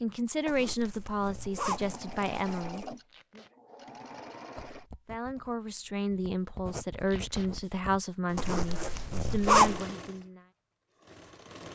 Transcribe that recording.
in consideration of the policies suggested by Emery, Valancourt restrained the impulse that urged him to the house of Montoni, to demand what had been denied.